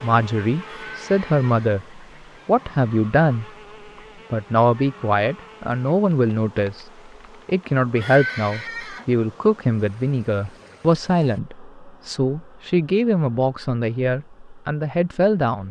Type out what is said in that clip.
"Marjorie," said her mother, "what have you done? But now be quiet, and no one will notice. It cannot be helped now. We will cook him with vinegar." He was silent, so she gave him a box on the ear, and the head fell down.